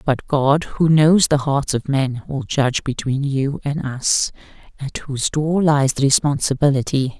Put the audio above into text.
But God, who knows the hearts of men, will judge between you and us, at whose door lies the responsibility